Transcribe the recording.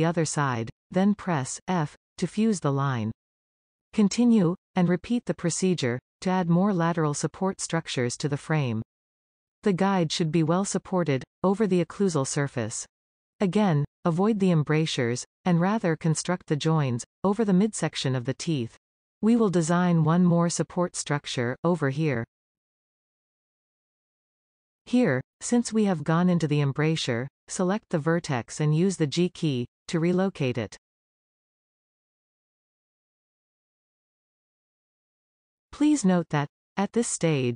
the other side, then press F to fuse the line. Continue, and repeat the procedure, to add more lateral support structures to the frame. The guide should be well supported, over the occlusal surface. Again, avoid the embrasures, and rather construct the joins, over the midsection of the teeth. We will design one more support structure, over here. Here, since we have gone into the embrasure, select the vertex and use the G key, to relocate it. Please note that, at this stage,